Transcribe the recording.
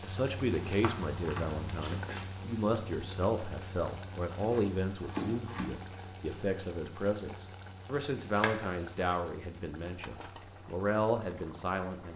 If such be the case, my dear Valentine, you must yourself have felt, or at all events would soon feel, the effects of his presence. Ever since Valentine's dowry had been mentioned, Morrel had been silent and